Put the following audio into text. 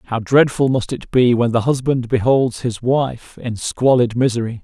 How dreadful must it be when the husband beholds his wife in squalid misery,